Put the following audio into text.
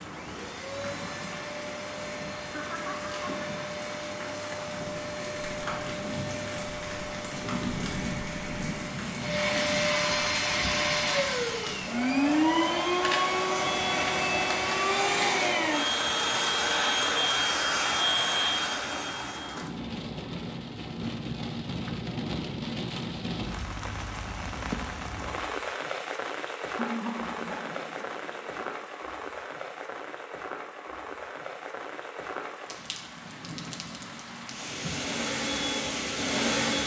(no speech)